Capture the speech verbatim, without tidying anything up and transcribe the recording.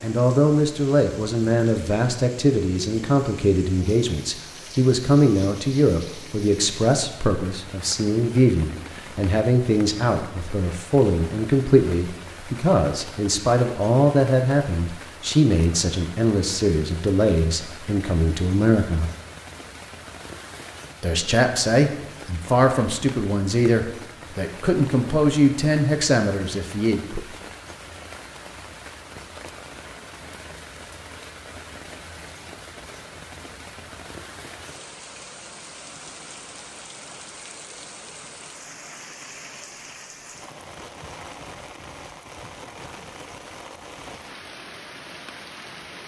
And although Mister Lake was a man of vast activities and complicated engagements, he was coming now to Europe for the express purpose of seeing Vivian and having things out with her fully and completely, because, in spite of all that had happened, she made such an endless series of delays in coming to America. There's chaps, eh? And far from stupid ones either, that couldn't compose you ten hexameters if ye...